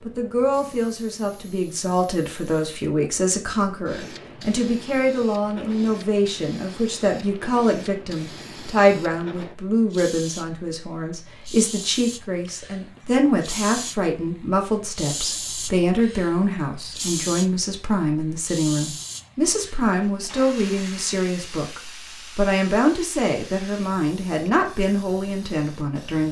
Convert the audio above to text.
But the girl feels herself to be exalted for those few weeks as a conqueror, and to be carried along in an ovation of which that bucolic victim, tied round with blue ribbons onto his horns, is the chief grace. And then with half-frightened, muffled steps, they entered their own house and joined Mrs. Prime in the sitting room. Mrs. Prime was still reading the serious book, but I am bound to say that her mind had not been wholly intent upon it during